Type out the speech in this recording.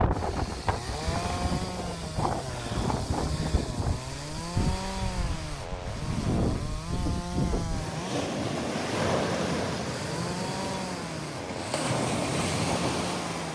(no speech)